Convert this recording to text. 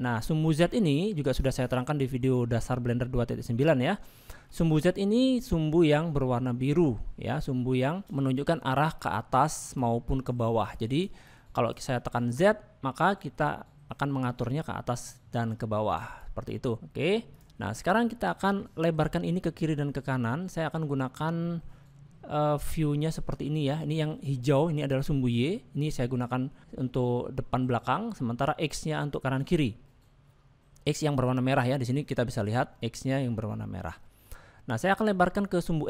Nah, sumbu Z ini juga sudah saya terangkan di video dasar Blender 2.9 ya. Sumbu Z ini sumbu yang berwarna biru ya, sumbu yang menunjukkan arah ke atas maupun ke bawah. Jadi kalau saya tekan Z, maka kita akan mengaturnya ke atas dan ke bawah seperti itu. Oke. Nah, sekarang kita akan lebarkan ini ke kiri dan ke kanan. Saya akan gunakan view-nya seperti ini ya. Ini yang hijau, ini adalah sumbu Y. Ini saya gunakan untuk depan belakang, sementara X-nya untuk kanan kiri. X yang berwarna merah ya. Di sini kita bisa lihat X-nya yang berwarna merah. Nah, saya akan lebarkan ke sumbu